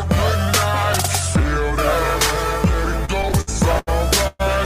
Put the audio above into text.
(no speech)